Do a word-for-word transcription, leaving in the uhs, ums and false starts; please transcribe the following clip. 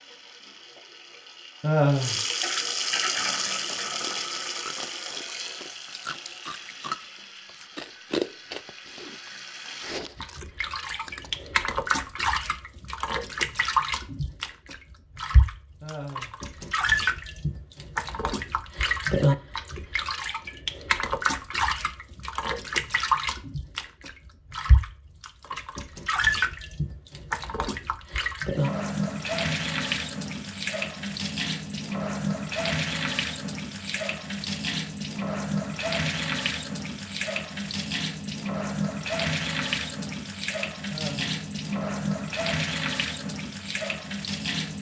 Uh.